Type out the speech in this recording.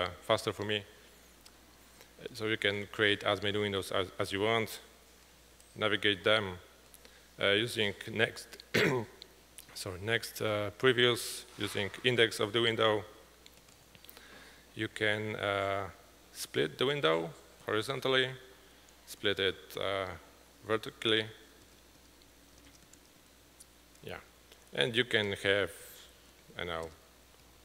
faster for me. So you can create as many windows as you want, navigate them using next, next previews, using index of the window. You can split the window horizontally, split it vertically. Yeah, and you can have,